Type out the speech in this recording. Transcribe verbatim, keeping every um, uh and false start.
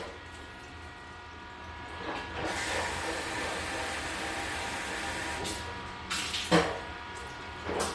(no speech)